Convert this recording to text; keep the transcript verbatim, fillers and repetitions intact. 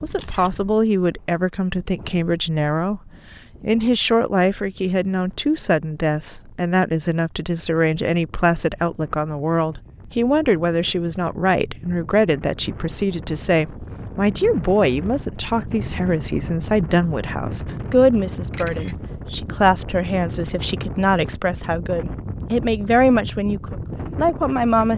Was it possible he would ever come to think Cambridge narrow? In his short life Rickie had known two sudden deaths, and that is enough to disarrange any placid outlook on the world. He wondered whether she was not right, and regretted that she proceeded to say, "My dear boy, you mustn't talk these heresies inside Dunwood House." "Good, Missus Burden." She clasped her hands as if she could not express how good. "It make very much when you cook. Like what my mamma